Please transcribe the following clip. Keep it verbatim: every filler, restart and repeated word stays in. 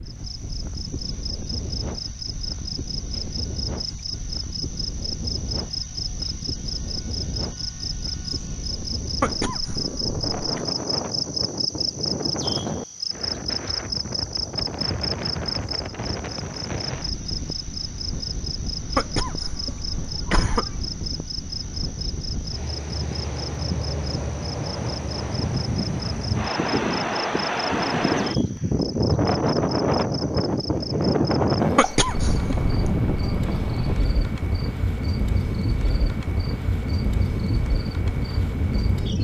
(no speech)